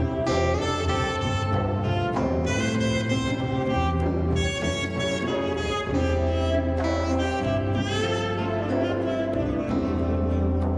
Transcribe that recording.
(no speech)